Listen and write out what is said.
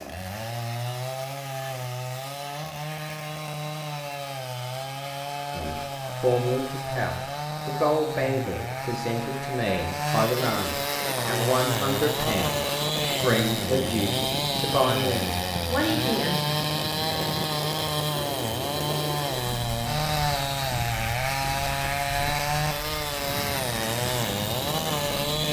Formula to power. The Gold Baby, presented to me by the nuns, and 100 pounds brings the duty to buy me. What is here?